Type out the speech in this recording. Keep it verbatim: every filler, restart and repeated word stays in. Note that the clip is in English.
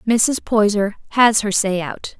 Missus Poyser has her say out.